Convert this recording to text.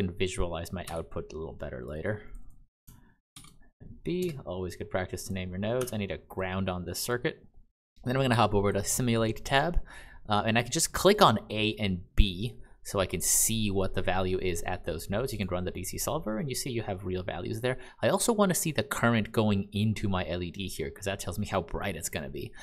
can visualize my output a little better later. B, always good practice to name your nodes. I need a ground on this circuit. Then I'm going to hop over to Simulate tab, and I can just click on A and B so I can see what the value is at those nodes. You can run the DC solver, and you see you have real values there. I also want to see the current going into my LED here, because that tells me how bright it's going to be.